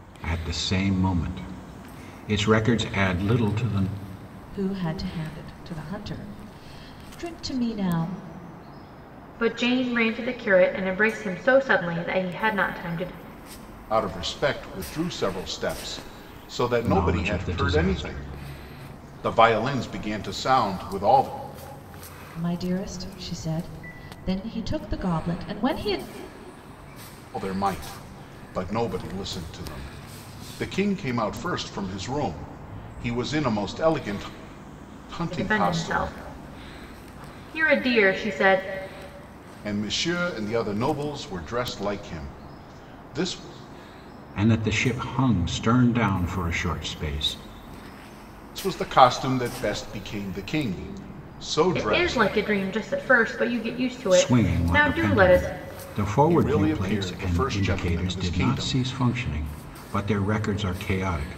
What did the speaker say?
at the same moment. Its records add little to them. Who had to hand it to the hunter? Drink to me now. But Jane ran to the curate and embraced him so suddenly that he had not time to... Out of respect, withdrew several steps, so that nobody had heard anything. The violins began to sound with all of them. My dearest, she said. Then he took the goblet, and when he had... all their might, but nobody listened to them. The king came out first from his room. He was in a most elegant hunting costume. You're a dear, she said. And Monsieur and the other nobles were dressed like him. And that the ship hung stern down for a short space. This was the costume that best became the king. So dressed. It is like a dream just at first, but you get used to it. Swinging like now do let us. The forward view plates and indicators did not cease functioning, but their records are chaotic.